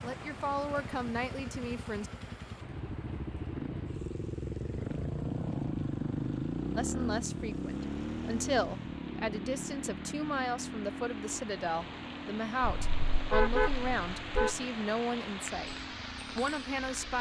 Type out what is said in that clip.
Let your follower come nightly to me for less and less frequent, until, at a distance of 2 miles from the foot of the citadel, the Mahout, on looking round, perceived no one in sight. One of Hanno's spies